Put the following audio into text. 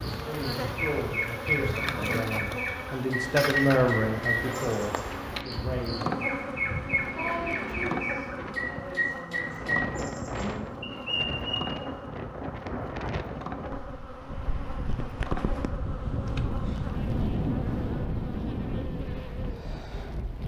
And instead of murmuring as before, it rained.